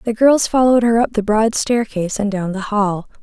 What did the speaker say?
The girls followed her up the broad staircase and down the hall,